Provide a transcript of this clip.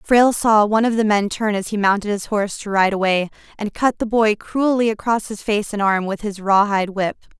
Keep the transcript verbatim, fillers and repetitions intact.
Frale saw one of the men turn as he mounted his horse to ride away, and cut the boy cruelly across his face and arm with his rawhide whip.